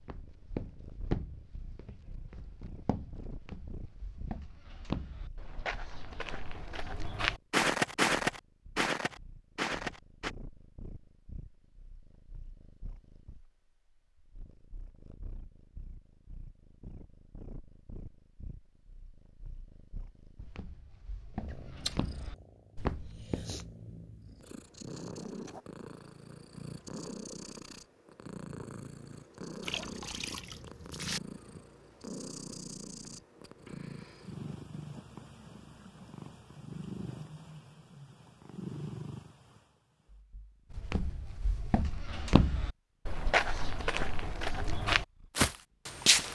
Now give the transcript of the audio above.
(no speech)